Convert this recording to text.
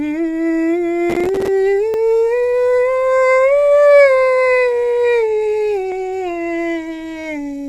(no speech)